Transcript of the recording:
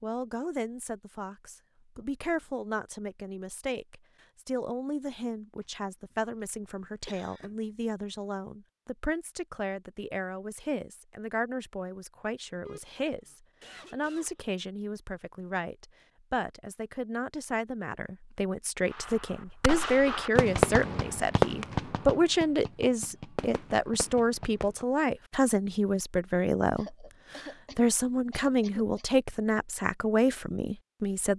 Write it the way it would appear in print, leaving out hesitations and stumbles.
"Well, go then," said the fox, "but be careful not to make any mistake. Steal only the hen which has the feather missing from her tail, and leave the others alone." The prince declared that the arrow was his, and the gardener's boy was quite sure it was his, and on this occasion he was perfectly right. But as they could not decide the matter, they went straight to the king. "It is very curious, certainly," said he, "but which end is it that restores people to life?" "Cousin," he whispered very low, "there is someone coming who will take the knapsack away from me," said